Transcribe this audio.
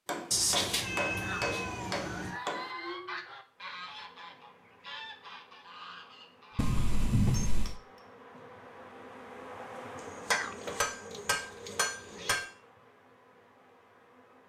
(no speech)